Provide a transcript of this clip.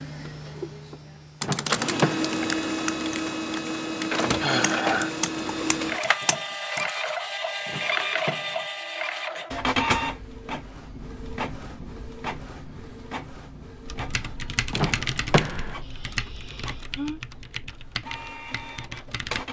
(no speech)